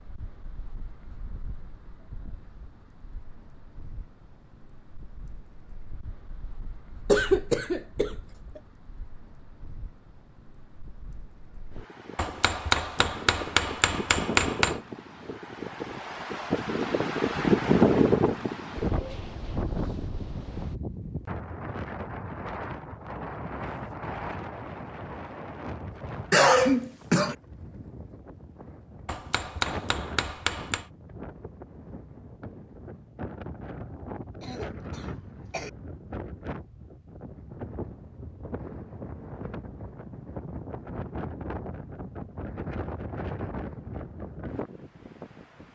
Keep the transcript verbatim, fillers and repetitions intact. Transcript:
(no speech)